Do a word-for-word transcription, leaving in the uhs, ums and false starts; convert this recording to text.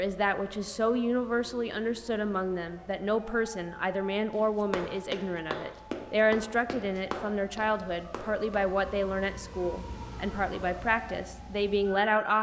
is that which is so universally understood among them that no person, either man or woman, is ignorant of it. They are instructed in it from their childhood, partly by what they learn at school, and partly by practice, they being led out